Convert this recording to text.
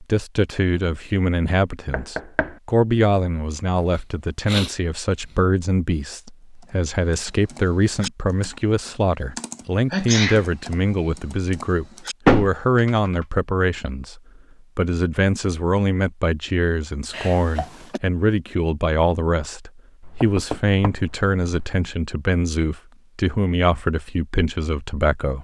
destitute of human inhabitants. Gourbi Island was now left to the tenancy of such birds and beasts as had escaped their recent promiscuous slaughter. At length he endeavored to mingle with the busy group, who were hurrying on their preparations, but his advances were only met by jeers and scorn, and ridiculed by all the rest. He was fain to turn his attention to Ben Zoof, to whom he offered a few pinches of tobacco.